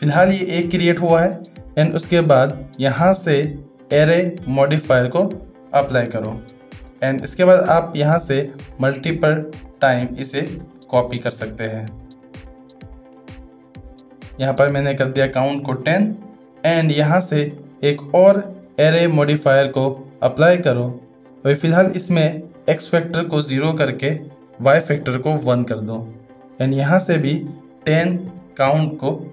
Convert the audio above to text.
फिलहाल ये एक क्रिएट हुआ है। एंड उसके बाद यहाँ से एरे मॉडिफायर को अप्लाई करो एंड इसके बाद आप यहाँ से मल्टीपल टाइम इसे कॉपी कर सकते हैं। यहाँ पर मैंने कर दिया काउंट को 10 एंड यहाँ से एक और एरे मॉडिफायर को अप्लाई करो। अभी फ़िलहाल इसमें x फैक्टर को 0 करके y फैक्टर को 1 कर दो एंड यहाँ से भी 10 काउंट को